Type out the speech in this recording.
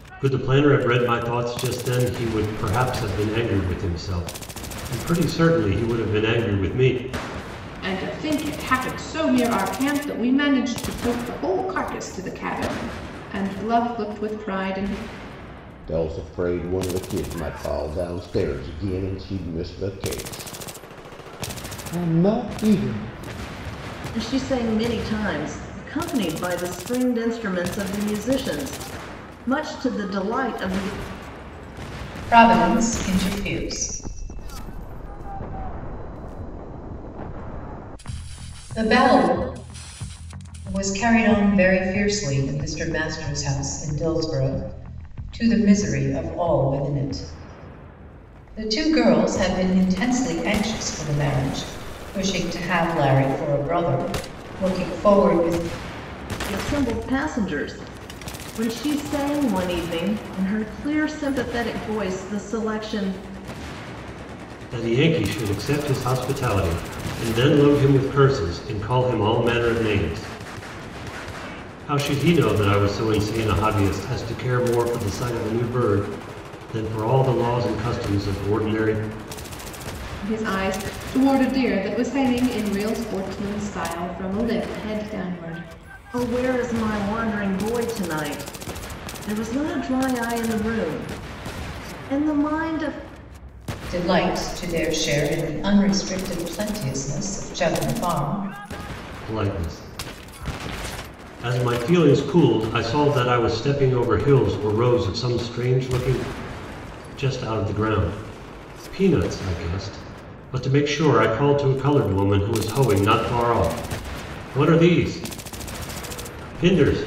Could the planner have read my thoughts just then, he would perhaps have been angry with himself. And pretty certainly he would have been angry with me. And to think it happened so near our camp that we managed to tote the whole carcass to the cabin. And Bluff looked with pride and... I was afraid one of the kids might fall downstairs again and she'd miss the case. I'm not even. She sang many times, accompanied by the stringed instruments of the musicians, much to the delight of the... Providence interferes. The battle was carried on very fiercely in Mr. Masters' house in Dillsborough, to the misery of all within it. The two girls had been intensely anxious for the marriage, wishing to have Larry for a brother, looking forward with the assembled passengers. When she sang one evening, in her clear, sympathetic voice, the selection, that a Yankee should accept his hospitality, and then load him with curses, and call him all manner of names. How should he know that I was so insane a hobbyist as to care more for the sight of a new bird than for all the laws and customs of ordinary... His eyes toward a deer that was hanging in real sportsman style from a limb head downward. Oh, where is my wandering boy tonight? There was not a dry eye in the room. And the mind of... Delight to their share in the unrestricted plenteousness of Cheltenham Farm. Politeness. As my feelings cooled, I saw that I was stepping over hills or rows of some strange-looking... just out of the ground. Peanuts, I guessed. But to make sure, I called to a colored woman who was hoeing not far off. What are these? Pinders,